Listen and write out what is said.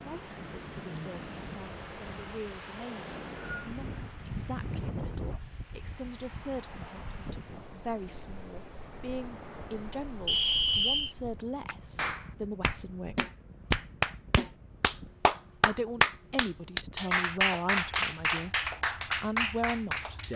right-angles to these buildings on one of the rear of the main city, but not exactly in the middle, extended a third compartment, very small, being, in general, 1/3 less than the western wing. I don't want anybody to tell me where I'm to go, my dear, and where I'm not.